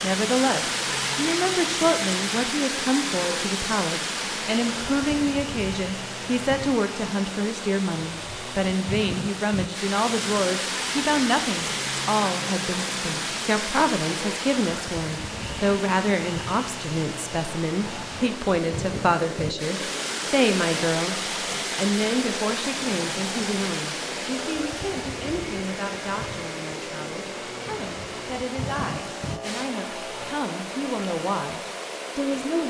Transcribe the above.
Nevertheless, he remembered shortly what he had come for to the palace, and improving the occasion, he set to work to hunt for his dear money. But in vain he rummaged in all the drawers. He found nothing. All had been spent. Your Providence has given us one, though rather an obstinate specimen. He pointed to Father Fisher. Say, my girl. And then, before she came into the room, you see, we can't do anything without a doctor in our travels. Tell him that it is I, and I have come, he will know why. There is no